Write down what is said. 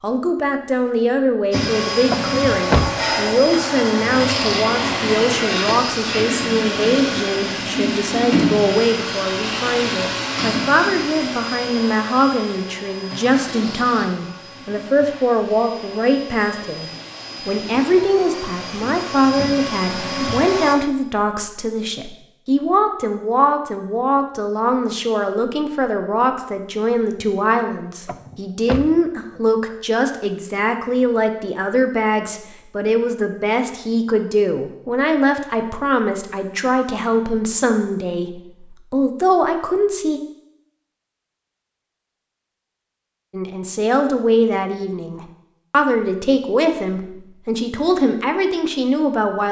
I'll go back down the other way for the big clearing. And Wilson announced to watch the ocean rocks in case the invasion should decide to go away before we find it. My father hid behind the mahogany tree just in time, and the first four walked right past him. When everything was packed, my father and the cat went down to the docks to the ship. He walked and walked and walked along the shore looking for the rocks that joined the two islands. He didn't look just exactly like the other bags, but it was the best he could do. When I left, I promised I'd try to help him someday, although I couldn't see him, and sailed away that evening. Father to take with him, and she told him everything she knew about wild